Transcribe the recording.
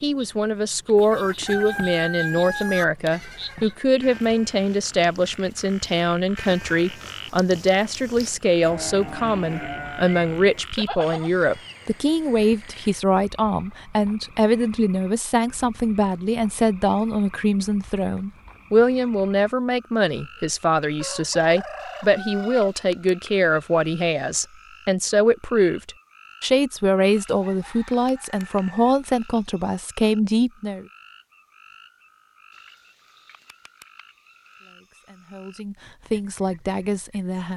He was one of a score or two of men in North America who could have maintained establishments in town and country on the dastardly scale so common among rich people in Europe. The king waved his right arm, and, evidently nervous, sang something badly and sat down on a crimson throne. "William will never make money," his father used to say, "but he will take good care of what he has." And so it proved. Shades were raised over the footlights, and from horns and contrabass came deep notes. And holding things like daggers in their hands.